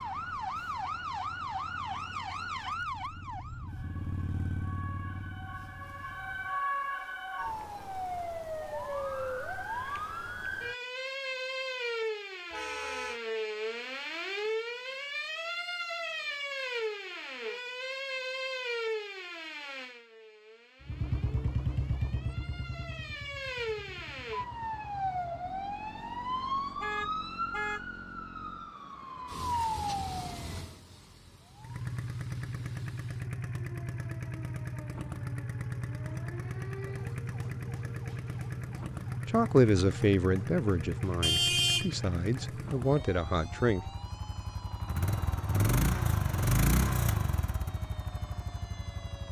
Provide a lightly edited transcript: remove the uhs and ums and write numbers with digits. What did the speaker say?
Chocolate is a favorite beverage of mine. Besides, I wanted a hot drink.